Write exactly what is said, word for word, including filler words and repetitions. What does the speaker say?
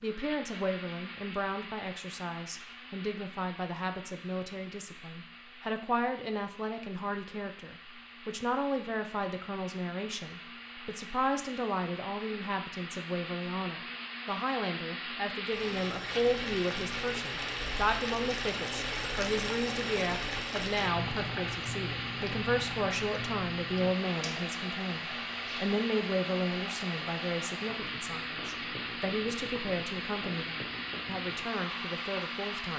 The appearance of Waverley, embrowned by exercise, and dignified by the habits of military discipline, had acquired an athletic and hardy character, which not only verified the colonel's narration, but surprised and delighted all the inhabitants of Waverley Honour. The Highlander, after giving them a full view of his person, dived among the thickets, for his ruse de guerre had now perfectly succeeded. They conversed for a short time with the old man and his companion, and then made Waverley understand by very significant signs that he was to prepare to accompany them, had returned for the third or fourth time